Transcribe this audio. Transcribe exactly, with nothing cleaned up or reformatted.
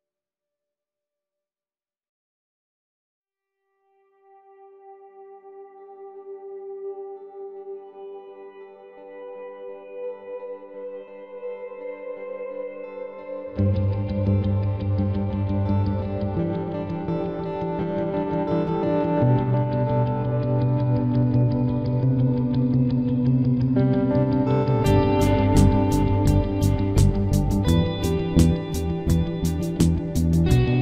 (no speech)